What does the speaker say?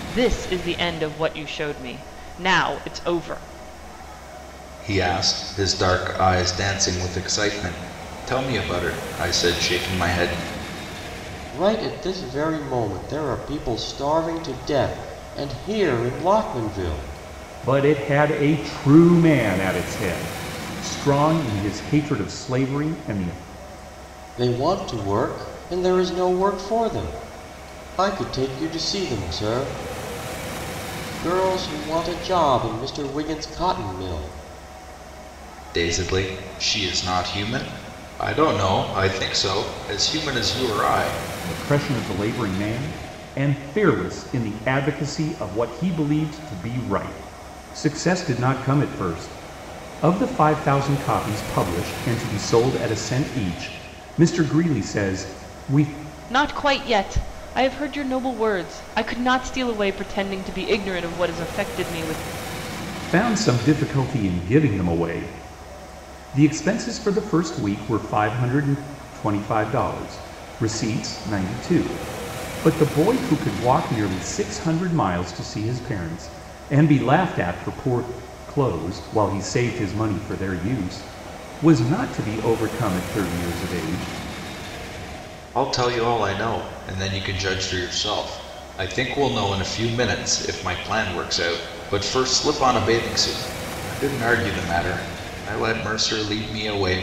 This is the end of what you showed me. Now it's over. He asked, his dark eyes dancing with excitement. Tell me about her, I said, shaking my head. Right at this very moment, there are people starving to death, and here in Lockmanville. But it had a true man at its head, strong in his hatred of slavery and They want to work, and there is no work for them. I could take you to see them, sir. Girls who want a job in Mr. Wiggins' cotton mill. Dazedly, she is not human? I don't know, I think so. As human as you or I. An oppression of the laboring man, and fearless in the advocacy of what he believed to be right. Success did not come at first. Of the 5,000 copies published and to be sold at a cent each, Mr. Greeley says, Not quite yet. I have heard your noble words. I could not steal away pretending to be ignorant of what has affected me with... Found some difficulty in giving them away. The expenses for the first week were $525. Receipts, $92. But the boy who could walk nearly 600 miles to see his parents and be laughed at for poor clothes while he saved his money for their use was not to be overcome at 30 years of age. I'll tell you all I know, and then you can judge for yourself. I think we'll know in a few minutes if my plan works out, but first slip on a bathing suit. I didn't argue the matter. I let Mercer lead me away